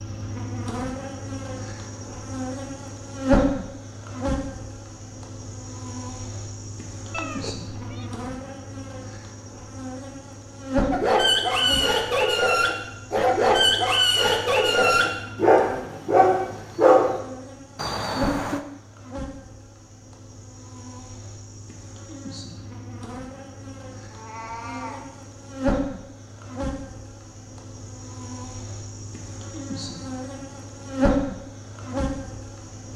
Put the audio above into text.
(no speech)